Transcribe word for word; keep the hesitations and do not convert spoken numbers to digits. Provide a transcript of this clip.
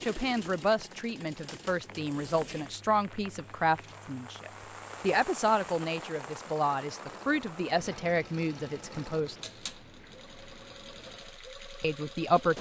Chopin's robust treatment of the first theme results in a strong piece of craftsmanship. The episodical nature of this ballade is the fruit of the esoteric moods of its composer. With the upper